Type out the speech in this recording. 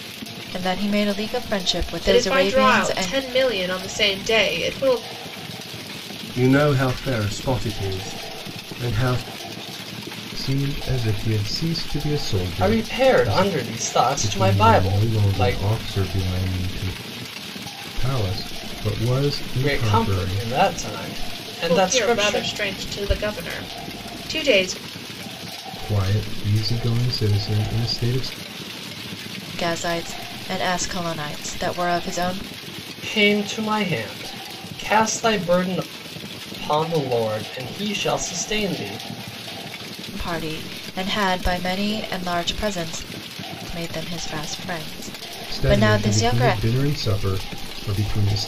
and that he made a league of friendship with those Arabians. If I draw out 10 million on the same day, it will... You know how fair a spot it is, and how... Seemed as if he had ceased to be a soldier. I repaired under these thoughts to my Bible, like an officer behind me to palace, but was great comfort in that time, and that's rather strange to the governor. 2 days. Quiet, easygoing citizen in a state of Gazites and Ascalonites that were of his own came to my hand. Cast thy burden upon the Lord, and he shall sustain thee. Party, and had by many and large presents made them his fast friends. But now this younger dinner and supper are between the